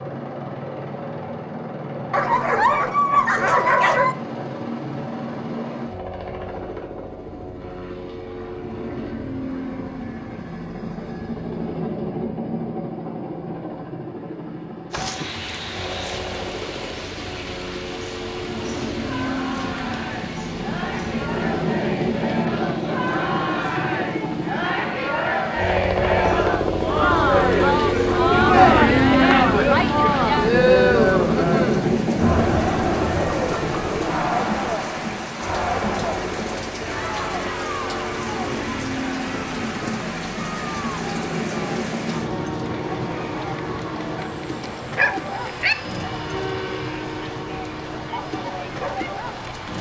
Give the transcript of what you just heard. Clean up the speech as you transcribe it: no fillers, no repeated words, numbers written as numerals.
(no speech)